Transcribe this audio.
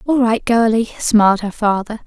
"All right, girlie," smiled her father.